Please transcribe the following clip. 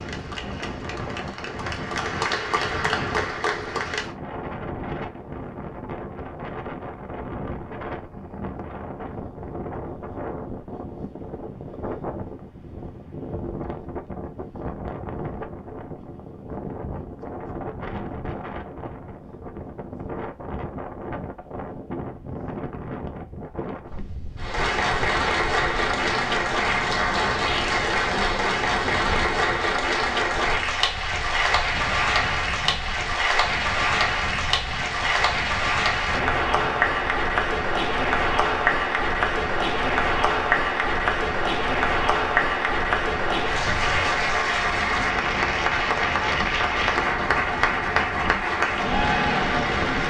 (no speech)